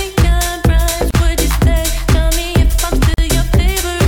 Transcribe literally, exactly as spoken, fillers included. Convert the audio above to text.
(no speech)